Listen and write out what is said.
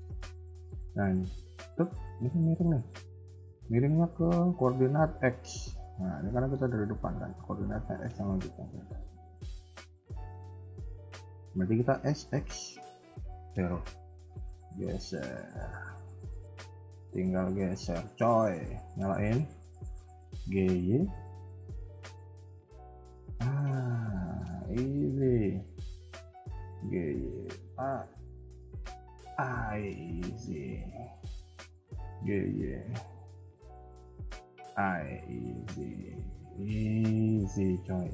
Nah ini miring nih, miringnya ke koordinat X. Nah ini karena kita dari depan kan, koordinatnya X yang lanjutkan. Berarti kita SX 0 geser, tinggal geser coy, nyalain GY. Easy GY easy GY easy coy.